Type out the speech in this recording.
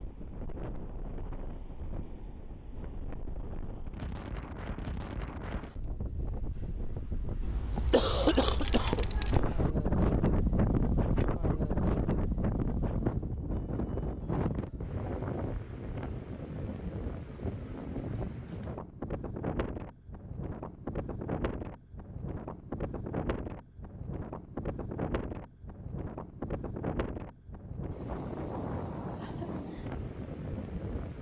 (no speech)